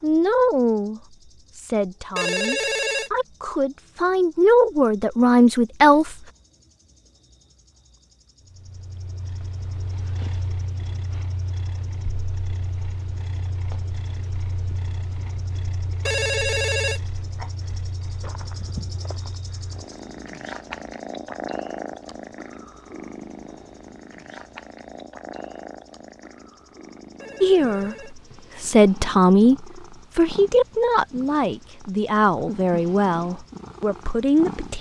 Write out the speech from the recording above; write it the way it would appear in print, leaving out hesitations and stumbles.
No, said Tommy. I could find no word that rhymes with elf. Here, said Tommy, for he did not like the owl very well. We're putting the